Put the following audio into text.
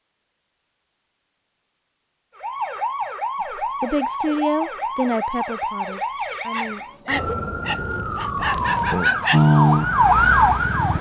The big studio, then I pepper potted. I mean, I painted.